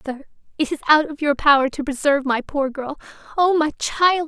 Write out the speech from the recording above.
It is out of your power to preserve my poor girl. Oh, my child!